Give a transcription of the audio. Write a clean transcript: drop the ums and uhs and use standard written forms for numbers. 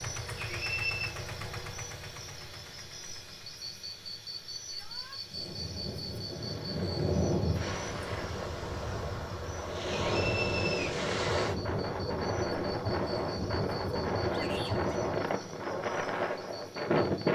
(no speech)